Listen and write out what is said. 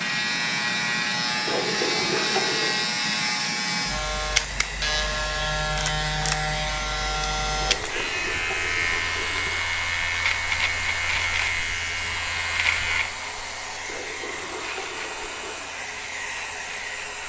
(no speech)